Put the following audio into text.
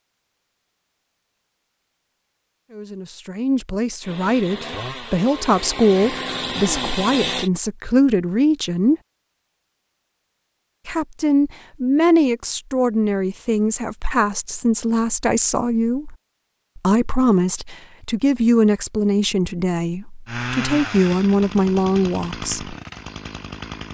It was in a strange place to write it, the Hilltop School, this quiet and secluded region. Captain, many extraordinary things have passed since last I saw you. I promised to give you an explanation today, to take you on one of my long walks.